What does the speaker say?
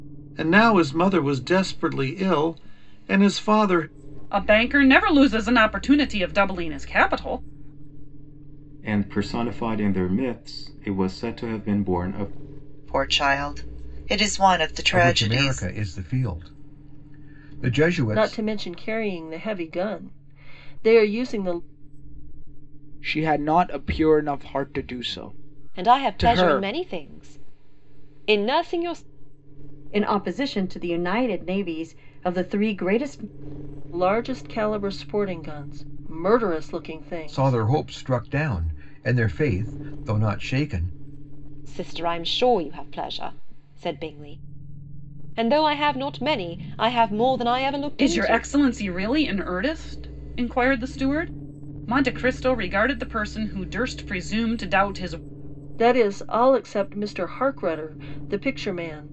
And now his mother was desperately ill, and his father... A banker never loses an opportunity of doubling his capital. And personified in their myths, it was said to have been born of... Poor child. It is one of the tragedies. Of which America is the field. The Jesuits... Not to mention carrying the heavy gun. They are using the... She had not a pure enough heart to do so. And I have pleasure in many things. In nursing your... In opposition to the united navies of the 3 greatest... largest caliber sporting guns. Murderous-looking things. Saw their hopes struck down, and their faith, though not shaken. Sister, I am sure you have pleasure, said Bingley. And though I have not many, I have more than I ever looked into. Is your excellency really in earnest? Inquired the steward. Monte Cristo regarded the person who durst presume to doubt his... That is, all except Mr. Harkrudder, the picture man.